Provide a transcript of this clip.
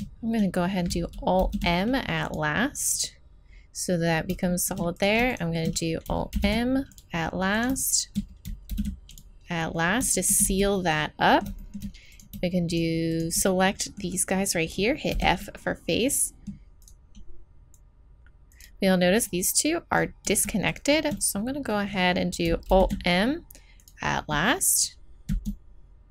I'm going to go ahead and do Alt-M at last. So that becomes solid there. I'm going to do Alt-M at last to seal that up. We can do select these guys right here, hit F for face. You'll notice these two are disconnected. So I'm going to go ahead and do Alt-M at last.